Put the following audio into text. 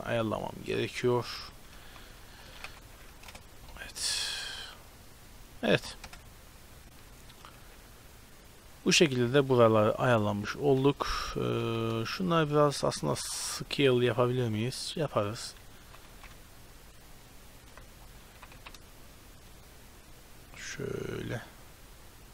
ayarlamam gerekiyor. Evet. Bu şekilde de buraları ayarlamış olduk. Şunları biraz aslında scale yapabilir miyiz? Yaparız. Şöyle.